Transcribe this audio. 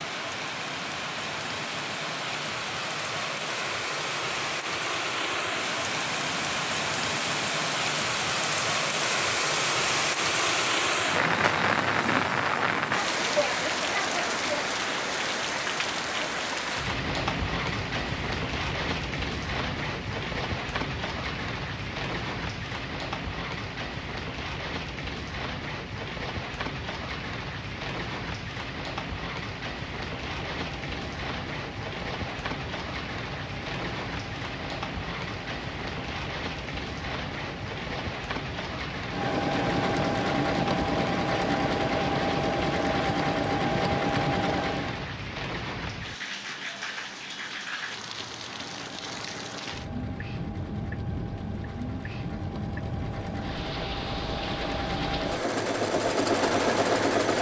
(no speech)